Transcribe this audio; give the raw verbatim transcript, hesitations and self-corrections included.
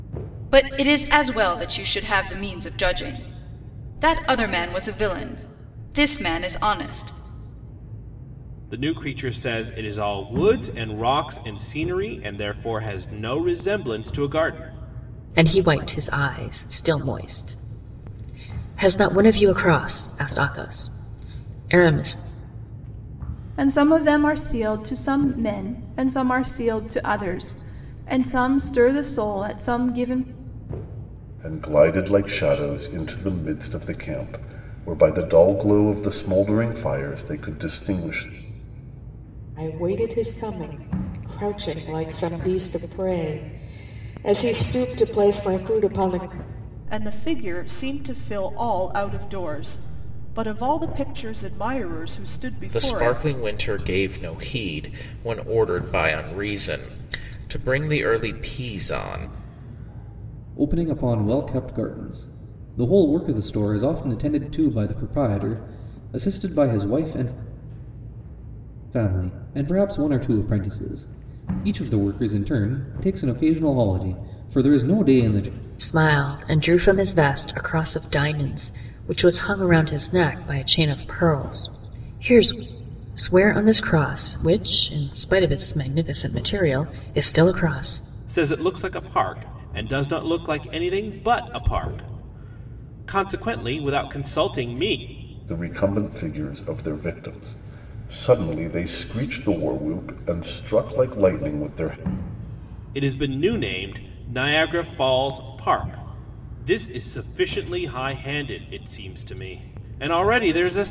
But it is as well that you should have the means of judging. That other man was a villain. This man is honest. The new creature says it is all woods and rocks and scenery, and therefore has no resemblance to a garden. And he wiped his eyes, still moist. Has not one of you a cross? Asked Athos. Aramis. And some of them are sealed to some men, and some are sealed to others, and some stir the soul at some given... And glided like shadows into the midst of the camp, where by the dull glow of the smoldering fires they could distinguish. I awaited his coming, crouching like some beast of prey, as he stooped to place my food upon the... And the figure seemed to fill all out of doors. But of all the picture's admirers who stood before it... The sparkling winter gave no heed, when ordered by unreason, to bring the early peas on. Opening upon well-kept gardens. The whole work of the store is often attended to by the proprietor, assisted by his wife and family, and perhaps one or two apprentices. Each of the workers, in turn, takes an occasional holiday, for there is no day in the... Smiled, and drew from his vest a cross of diamonds, which was hung around his neck by a chain of pearls. Here's... Swear on this cross, which, in spite of its magnificent material, is still a cross. Says it looks like a park, and does not look like anything but a park. Consequently, without consulting me... The recumbent figures of their victims. Suddenly they screeched the war whoop and struck like lightning with their... It has been new named Niagara Falls Park. This is sufficiently high-handed, it seems to me. And already there's a...